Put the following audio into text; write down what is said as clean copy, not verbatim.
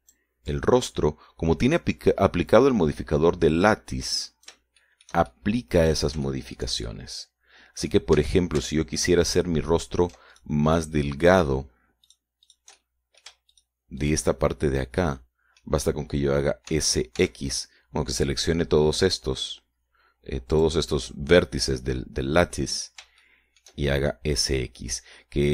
El rostro, como tiene aplicado el modificador de lattice, aplica esas modificaciones. Así que, por ejemplo, si yo quisiera hacer mi rostro más delgado de esta parte de acá, basta con que yo haga SX, aunque seleccione todos estos vértices del lattice y haga SX, que